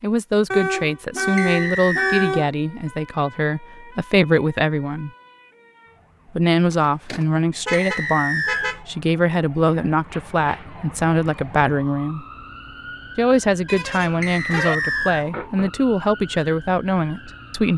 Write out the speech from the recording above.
It was those good traits that soon made little Giddy Gaddy, as they called her, a favorite with everyone. But Nan was off, and running straight at the barn, she gave her head a blow that knocked her flat and sounded like a battering ram. She always has a good time when Nan comes over to play, and the two will help each other without knowing it.